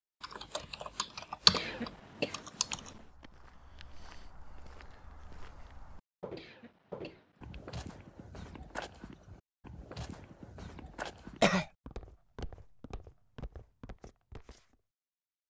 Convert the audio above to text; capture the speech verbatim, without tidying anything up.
(no speech)